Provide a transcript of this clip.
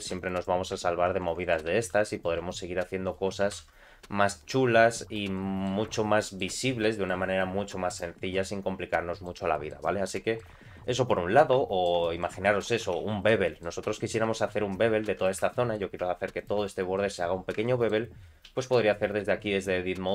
siempre nos vamos a salvar de movidas de estas y podremos seguir haciendo cosas más chulas y mucho más visibles de una manera mucho más sencilla sin complicarnos mucho la vida, ¿vale? Así que eso por un lado, o imaginaros eso, un bevel. Nosotros quisiéramos hacer un bevel de toda esta zona, yo quiero hacer que todo este borde se haga un pequeño bevel, pues podría hacer desde aquí, desde Edit Mode,